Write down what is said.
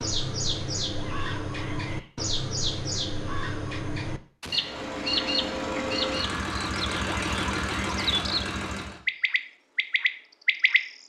(no speech)